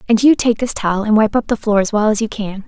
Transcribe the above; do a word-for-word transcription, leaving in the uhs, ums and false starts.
And you take this towel and wipe up the floor as well as you can.